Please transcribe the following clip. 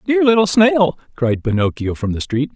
"Dear little snail!" cried Pinocchio from the street.